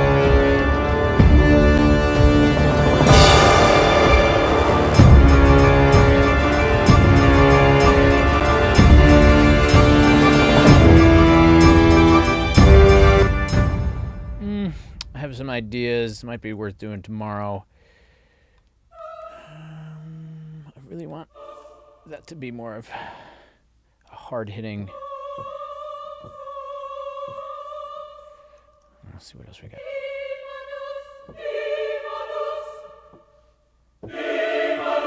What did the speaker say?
I have some ideas. Might be worth doing tomorrow. I really want that to be more of a hard-hitting. Let's see what else we got.